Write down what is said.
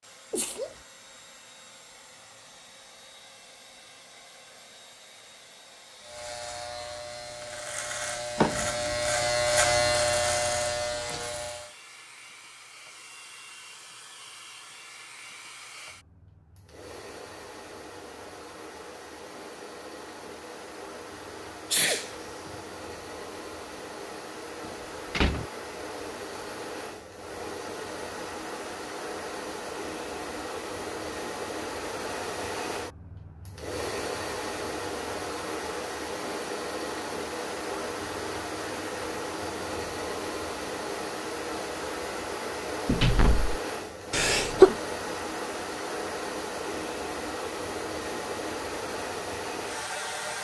(no speech)